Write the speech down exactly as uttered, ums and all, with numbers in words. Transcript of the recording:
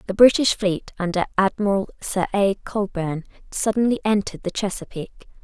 The British fleet under Admiral Sir A. Colburn suddenly entered the Chesapeake.